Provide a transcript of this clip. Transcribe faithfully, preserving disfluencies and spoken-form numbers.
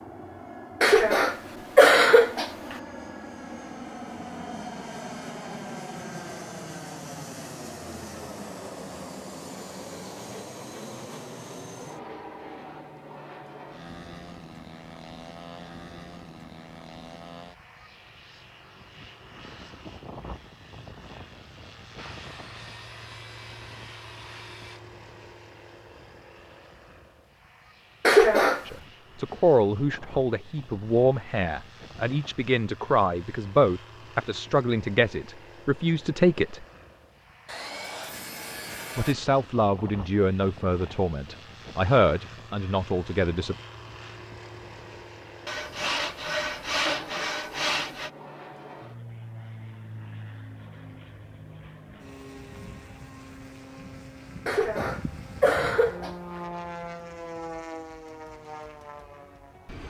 To quarrel who should hold a heap of warm hair, and each begin to cry because both, after struggling to get it, refused to take it. But his self-love would endure no further torment. I heard, and not altogether disappointed.